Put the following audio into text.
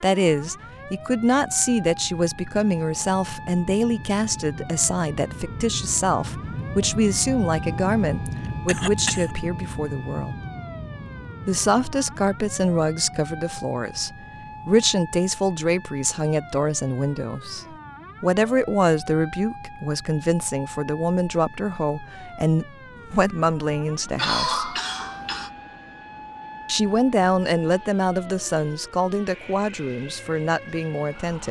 That is, he could not see that she was becoming herself and daily casted aside that fictitious self, which we assume like a garment with which to appear before the world. The softest carpets and rugs covered the floors. Rich and tasteful draperies hung at doors and windows. Whatever it was, the rebuke was convincing, for the woman dropped her hoe and went mumbling into the house. She went down and let them out of the sun, scolding the quadroons for not being more attentive.